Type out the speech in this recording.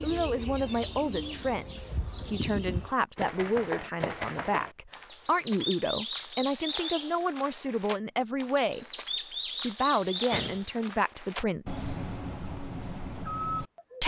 Uno is one of my oldest friends. He turned and clapped that bewildered highness on the back. Aren't you, Udo? And I can think of no one more suitable in every way. He bowed again and turned back to the prince.